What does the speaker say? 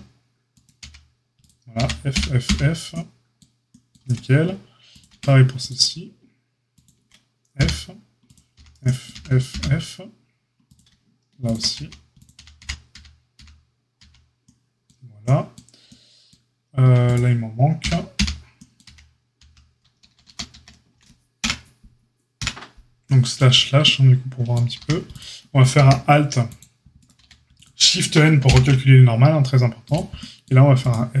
Voilà, F. Nickel. Pareil pour ceci. F. Là aussi. Voilà. Là, il m'en manque. Donc, // du coup, pour voir un petit peu. On va faire un Alt, Shift N pour recalculer le normal, hein, très important. Et là, on va faire un